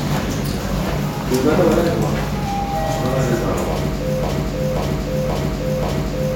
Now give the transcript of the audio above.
(no speech)